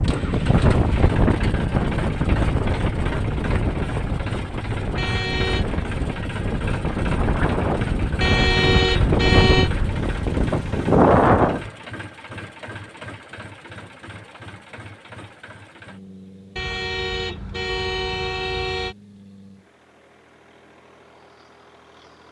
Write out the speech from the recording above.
(no speech)